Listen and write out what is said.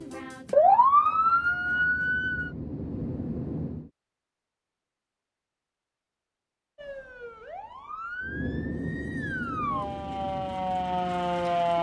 (no speech)